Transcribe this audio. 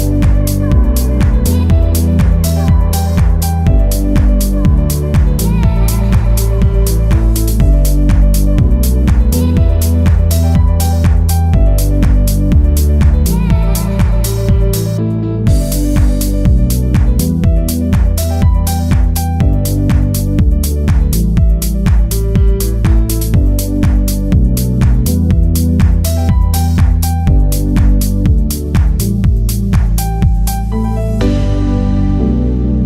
(no speech)